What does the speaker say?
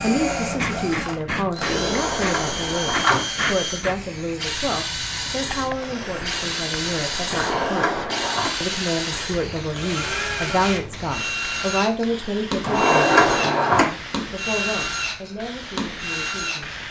And these vicissitudes in their policy were not brought about by war, for at the death of Louis XII their power and importance in southern Europe had not declined. The command of Stuart double Reid, a valiant Scot, arrived on the 25th of August, 1605, before Rome, and there received communication